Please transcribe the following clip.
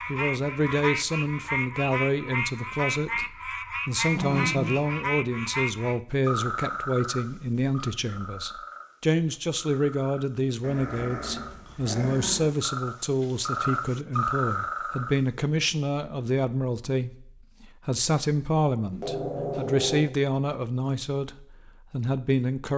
He was every day summoned from the gallery into the closet, and sometimes had long audiences while peers were kept waiting in the antechambers. James justly regarded these renegades as the most serviceable tools that he could employ. Had been a commissioner of the Admiralty, had sat in Parliament, had received the honour of knighthood, and had been encouraged